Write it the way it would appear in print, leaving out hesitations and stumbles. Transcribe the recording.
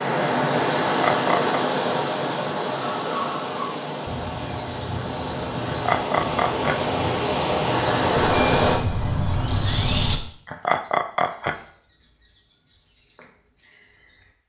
(no speech)